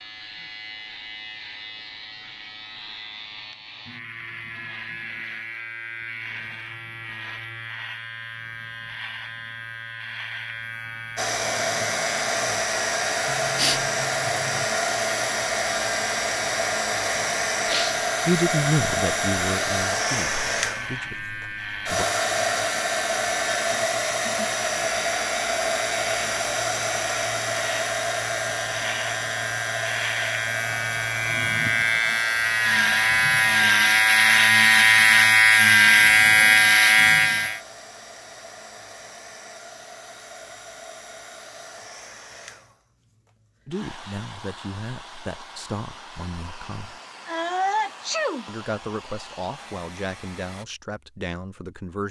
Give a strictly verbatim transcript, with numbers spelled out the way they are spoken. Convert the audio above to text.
You didn't know that you were a thief, did you? Do now that you have that star on your car. Got the request off while Jack and Dal strapped down for the conversion.